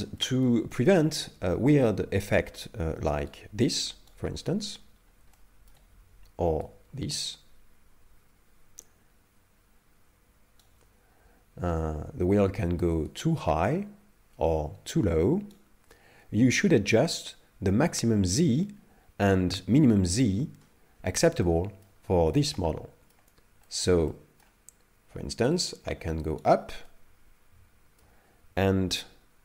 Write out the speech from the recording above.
To prevent a weird effect like this, for instance, or this, the wheel can go too high or too low, you should adjust the maximum Z and minimum Z acceptable for this model. So, for instance, I can go up and